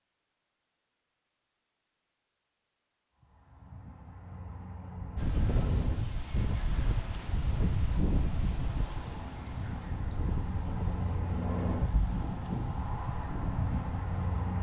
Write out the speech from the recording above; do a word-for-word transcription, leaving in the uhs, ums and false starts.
(no speech)